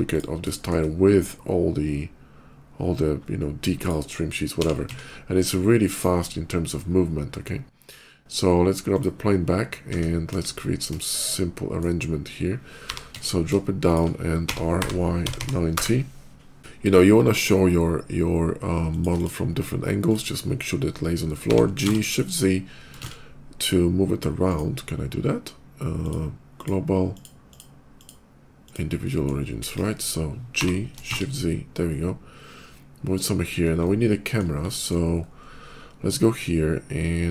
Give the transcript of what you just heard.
duplicate of this tile with all the decals, trim sheets, whatever, and it's really fast in terms of movement. Okay, so let's grab the plane back and let's create some simple arrangement here. So drop it down and RY90. You want to show your model from different angles. Just make sure that it lays on the floor. G, Shift Z to move it around. Can I do that? Global, individual origins, right? So G, Shift Z, there we go. Move it somewhere here. Now we need a camera, so let's go here and